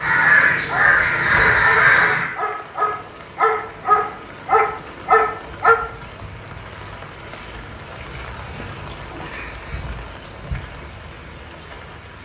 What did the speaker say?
(no speech)